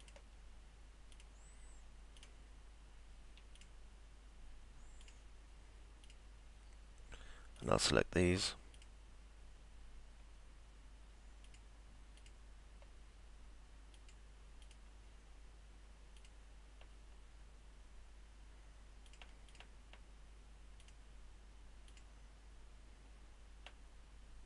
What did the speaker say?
And I'll select these.